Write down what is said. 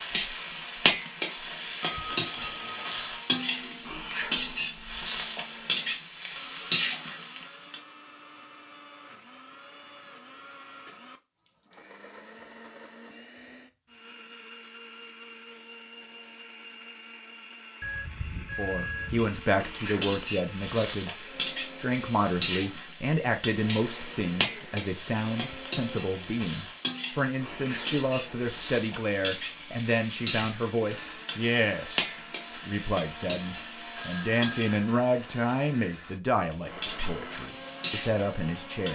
4. He went back to the work he had neglected, drank moderately, and acted in most things as a sound, sensible being. For an instant she lost their steady glare, and then she found her voice. "Yes," replied Sadness, "and dancing and ragtime is the dialect of poetry." He sat up in his chair.